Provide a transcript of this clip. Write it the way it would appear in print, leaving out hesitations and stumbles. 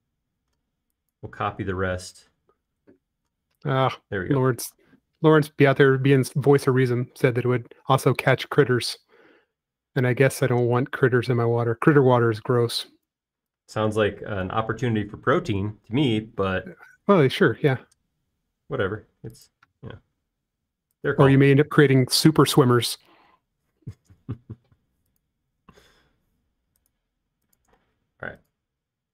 We'll copy the rest. There we go. Lawrence be out there being voice of reason said that it would also catch critters. And I guess I don't want critters in my water. Critter water is gross. Sounds like an opportunity for protein to me, but... Well, sure, yeah. Whatever. It's, yeah. Or you may end up creating super swimmers.